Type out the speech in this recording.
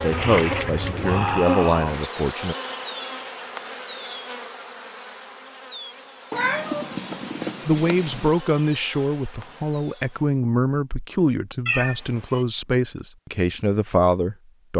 They pose by securing to Evelina the fortune of... The waves broke on this shore with the hollow, echoing murmur peculiar to vast enclosed spaces. Of the father,